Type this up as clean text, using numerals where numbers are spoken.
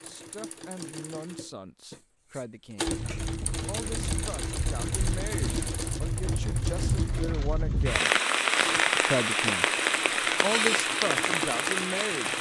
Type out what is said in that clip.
Stuff and nonsense, cried the king. All this stuff can't be made. I'll get you just as good one again, cried the king. All this stuff can't be made.